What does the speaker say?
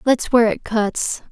Let's wear it cuts.